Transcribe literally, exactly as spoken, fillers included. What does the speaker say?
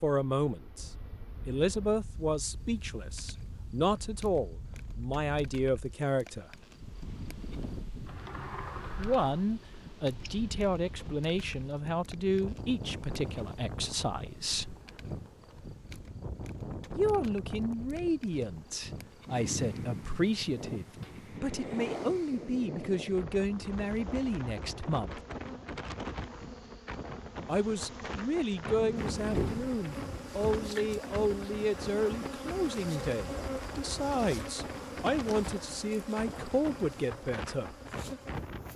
For a moment, Elizabeth was speechless. Not at all my idea of the character. One, a detailed explanation of how to do each particular exercise. You're looking radiant, I said, appreciative. But it may only be because you're going to marry Billy next month. I was really going this afternoon. Only, only it's early closing day. Besides, I wanted to see if my cold would get better.